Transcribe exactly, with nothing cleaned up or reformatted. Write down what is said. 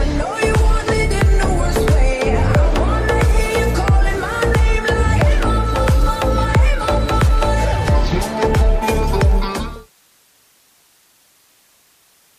(no speech)